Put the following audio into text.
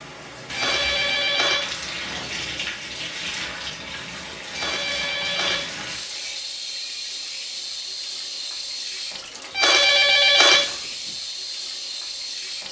(no speech)